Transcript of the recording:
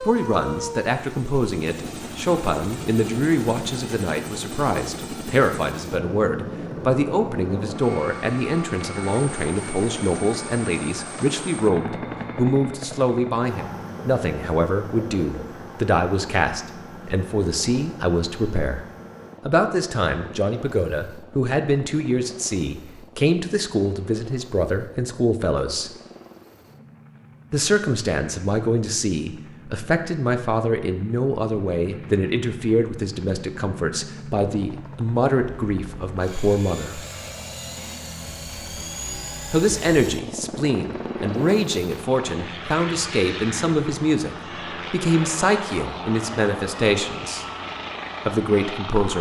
Story runs that after composing it, Chopin, in the dreary watches of the night, was surprised, terrified is a better word, by the opening of his door and the entrance of a long train of Polish nobles and ladies, richly robed, who moved slowly by him. Nothing, however, would do. The die was cast, and for the sea I was to prepare. About this time, Johnny Pagoda, who had been 2 years at sea, came to the school to visit his brother and schoolfellows. The circumstance of my going to sea affected my father in no other way than it interfered with his domestic comforts by the immoderate grief of my poor mother. So this energy, spleen, and raging at fortune found escape in some of his music, became Psychian in its manifestations. Of the great composer